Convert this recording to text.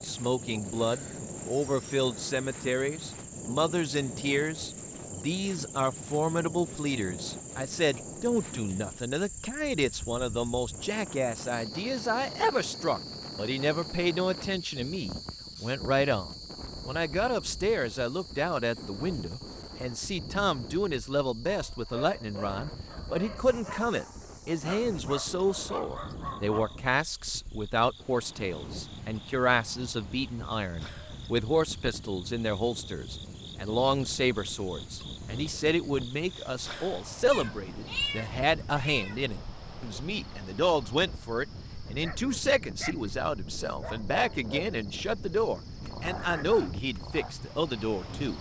smoking blood, overfilled cemeteries, mothers in tears. These are formidable pleaders. I said, don't do nothing of the kind. It's one of the most jackass ideas I ever struck. But he never paid no attention to me. Went right on. When I got upstairs, I looked out at the window and see Tom doing his level best with the lightning rod, but he couldn't come it. His hands was so sore. They wore casques without horsetails, and cuirasses of beaten iron, with horse pistols in their holsters, and long saber swords, and he said it would make us all celebrated that had a hand in it. It was me, and the dogs went for it, and in 2 seconds he was out himself and back again and shut the door, and I knowed he'd fix the other door too.